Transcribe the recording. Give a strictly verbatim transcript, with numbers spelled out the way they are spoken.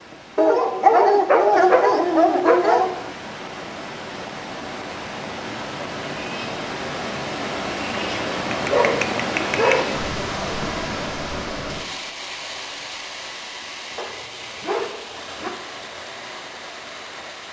(no speech)